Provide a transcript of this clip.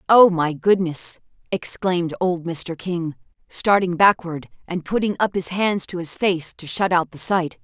"Oh my goodness," exclaimed old Mr. King, starting backward and putting up his hands to his face to shut out the sight.